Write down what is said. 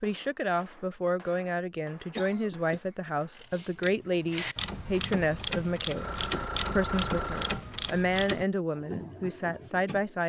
but he shook it off before going out again to join his wife at the house of the great lady patroness of Michaelis, persons with her, a man and a woman, who sat side by side